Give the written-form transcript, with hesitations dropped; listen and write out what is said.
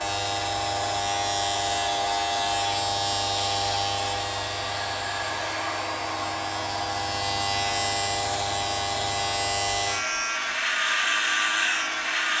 (no speech)